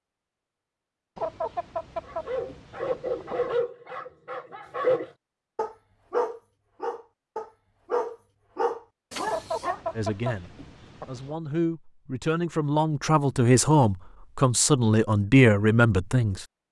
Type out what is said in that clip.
As again, as one who, returning from long travel to his home, comes suddenly on dear remembered things.